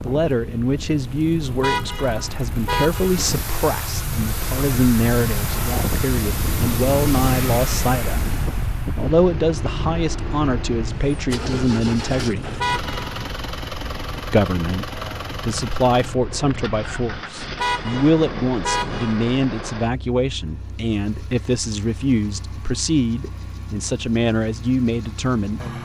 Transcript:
The letter in which his views were expressed has been carefully suppressed in the partisan narratives of that period and well-nigh lost sight of, although it does the highest honor to his patriotism and integrity. Government, to supply Fort Sumter by force, will at once demand its evacuation, and, if this is refused, proceed in such a manner as you may determine